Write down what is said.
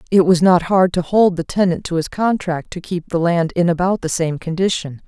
It was not hard to hold the tenant to his contract to keep the land in about the same condition.